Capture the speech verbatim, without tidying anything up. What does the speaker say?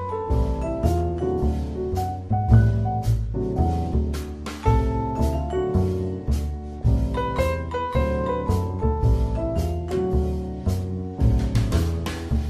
(no speech)